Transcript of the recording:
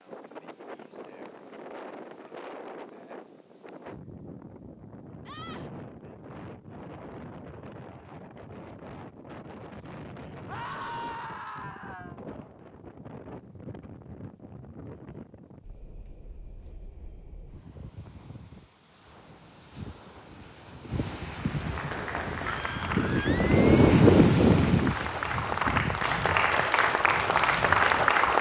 Maybe is there something like that? Ah!